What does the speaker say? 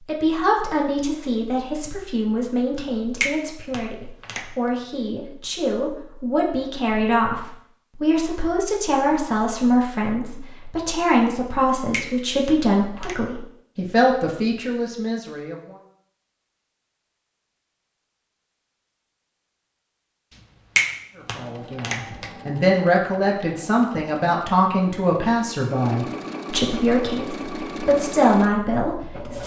It behoved Undi to see that his perfume was maintained in its purity, or he, Chu, would be carried off. We are supposed to tear ourselves from our friends, but tearing is a process which should be done quickly. He felt the featureless misery of one. Waterfall again, and then recollected something about talking to a passerby. Chip of your case, but still, my Bill,